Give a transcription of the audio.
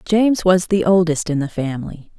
James was the oldest in the family.